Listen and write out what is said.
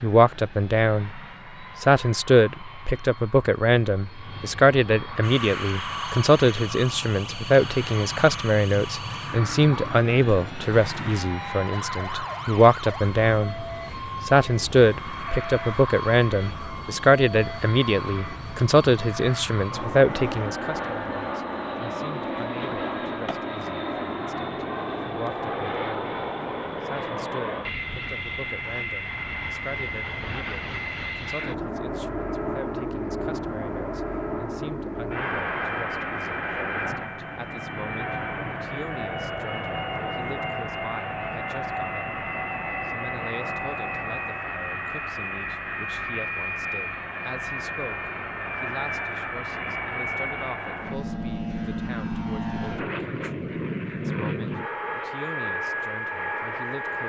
He walked up and down, sat and stood, picked up a book at random, discarded it immediately, consulted his instruments without taking his customary notes, and seemed unable to rest easy for an instant. He walked up and down, sat and stood, picked up a book at random, discarded it immediately, consulted his instruments without taking his customary notes, and seemed unable to rest easy for an instant. He walked up and down, sat and stood, picked up a book at random, discarded it immediately, consulted his instruments without taking his customary notes, and seemed unable to rest easy for an instant. At this moment, Teonius joined him. He lived close by and had just got up, so Menelaus told him to light the fire and cook some meat, which he at once did. As he spoke, he lashed his horses, and they started off at full speed through the town towards the open country. At this moment, Teonius joined him, for he lived close